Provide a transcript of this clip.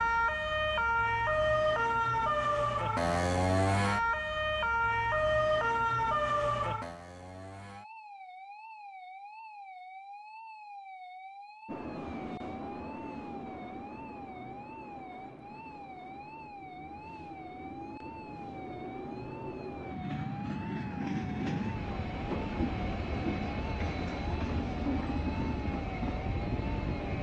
(no speech)